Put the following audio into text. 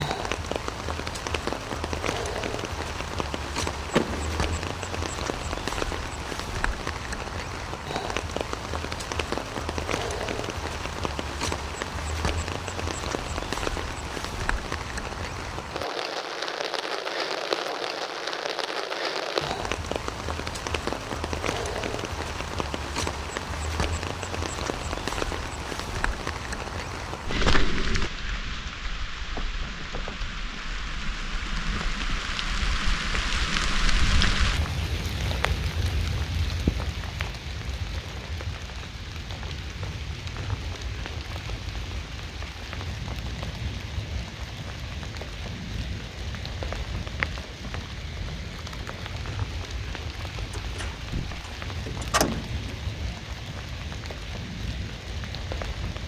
(no speech)